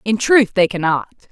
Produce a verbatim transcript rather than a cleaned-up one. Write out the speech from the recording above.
In truth, they cannot.